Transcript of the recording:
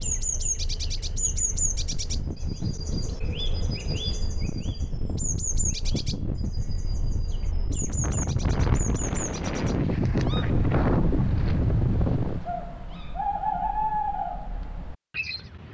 (no speech)